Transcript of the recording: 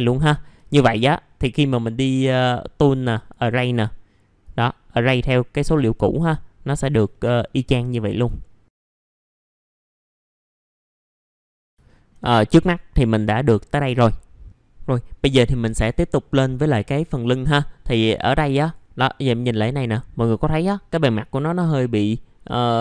luôn ha. Như vậy á thì khi mà mình đi tool nè, array nè, đó, array theo cái số liệu cũ ha, nó sẽ được y chang như vậy luôn. Trước mắt thì mình đã được tới đây rồi. Rồi bây giờ thì mình sẽ tiếp tục lên với lại cái phần lưng ha. Thì ở đây á, đó, giờ mình nhìn lại này nè, mọi người có thấy á, cái bề mặt của nó hơi bị